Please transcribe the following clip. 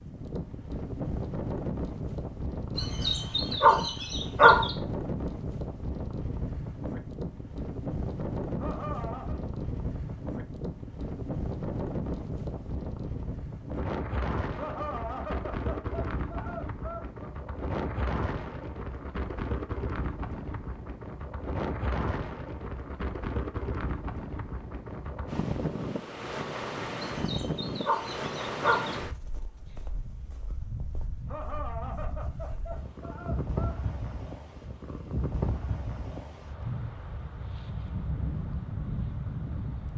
(no speech)